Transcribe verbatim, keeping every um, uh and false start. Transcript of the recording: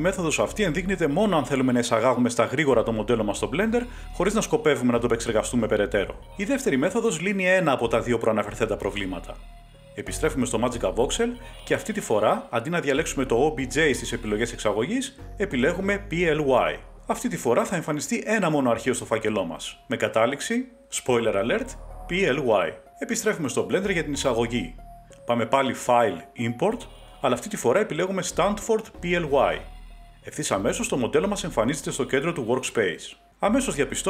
Η μέθοδος αυτή ενδείκνυται μόνο αν θέλουμε να εισαγάγουμε στα γρήγορα το μοντέλο μας στο Blender, χωρίς να σκοπεύουμε να το επεξεργαστούμε περαιτέρω. Η δεύτερη μέθοδος λύνει ένα από τα δύο προαναφερθέντα προβλήματα. Επιστρέφουμε στο Magica Voxel και αυτή τη φορά, αντί να διαλέξουμε το Ο Μπι Τζέι στις επιλογές εξαγωγής, επιλέγουμε Πι Ελ Γουάι. Αυτή τη φορά θα εμφανιστεί ένα μόνο αρχείο στο φάκελό μας, με κατάληξη, spoiler alert, Πι Ελ Γουάι. Επιστρέφουμε στο Blender για την εισαγωγή. Πάμε πάλι File, Import, αλλά αυτή τη φορά επιλέγουμε Stanford Πι Ελ Γουάι. Ευθύς αμέσως το μοντέλο μας εμφανίζεται στο κέντρο του Workspace. Αμέσως διαπιστώνουμε